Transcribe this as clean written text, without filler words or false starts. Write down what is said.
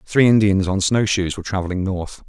3 Indians on snowshoes were traveling north.